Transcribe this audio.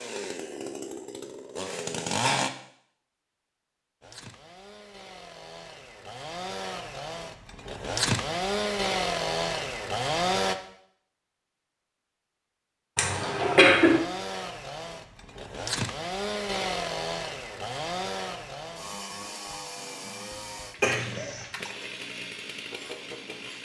(no speech)